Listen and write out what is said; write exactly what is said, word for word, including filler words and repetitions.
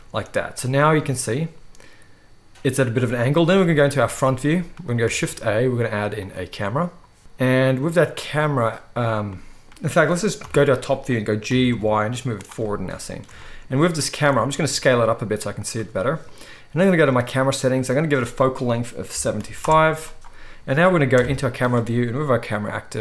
like that. So now you can see it's at a bit of an angle. Then we're gonna go into our front view. We're gonna go Shift A, we're gonna add in a camera. And with that camera, um, in fact, let's just go to our top view and go G, Y, and just move it forward in our scene. And with this camera, I'm just gonna scale it up a bit so I can see it better. And I'm gonna go to my camera settings. I'm gonna give it a focal length of seventy-five. And now we're gonna go into our camera view, and with our camera active,